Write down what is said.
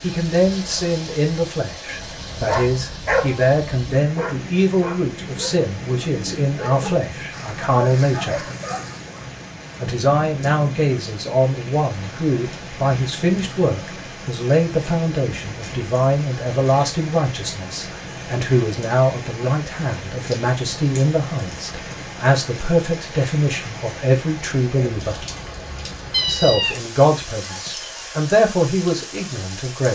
He condemned sin in the flesh, that is, he there condemned the evil root of sin which is in our flesh, our carnal nature. And his eye now gazes on one who, by his finished work, has laid the foundation of divine and everlasting righteousness, and who is now at the right hand of the Majesty in the highest, as the perfect definition of every true believer. Himself in God's presence, and therefore he was ignorant of grace.